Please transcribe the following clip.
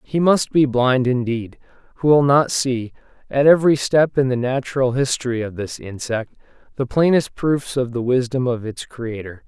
He must be blind indeed, who will not see, at every step in the natural history of this insect, the plainest proofs of the wisdom of its creator.